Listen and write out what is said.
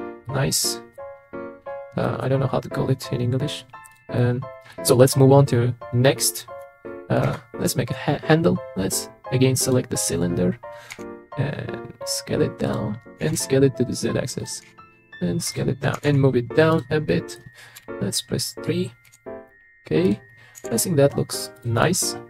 Nice. I don't know how to call it in English. So let's move on to next. Let's make a handle. Let's again select the cylinder and scale it down and scale it to the z-axis and scale it down and move it down a bit. Let's press 3. Okay, I think that looks nice.